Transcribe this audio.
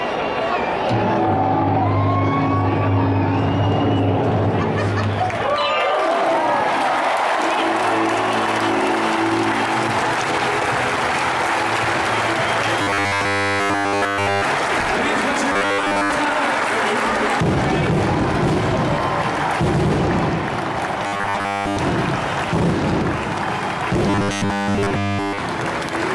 (no speech)